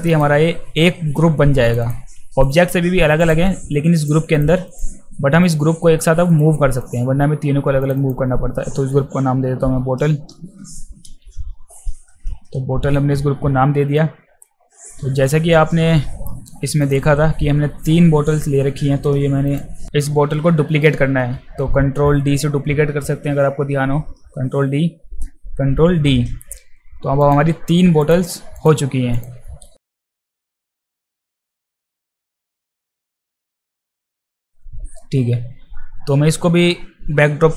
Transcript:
ये हमारा ये एक ग्रुप बन जाएगा। ऑब्जेक्ट्स अभी भी अलग अलग हैं लेकिन इस ग्रुप के अंदर, बट हम इस ग्रुप को एक साथ अब मूव कर सकते हैं, वरना हमें तीनों को अलग अलग मूव करना पड़ता है। तो इस ग्रुप को नाम दे देता हूँ मैं बोतल। तो बोतल हमने इस ग्रुप को नाम दे दिया। तो जैसा कि आपने इसमें देखा था कि हमने 3 बोतल्स ले रखी हैं, तो ये मैंने इस बोतल को डुप्लीकेट करना है। तो कंट्रोल डी से डुप्लीकेट कर सकते हैं अगर आपको ध्यान हो। Control D. तो अब हमारी 3 बोतल्स हो चुकी हैं। ठीक है, तो मैं इसको भी बैकड्रॉप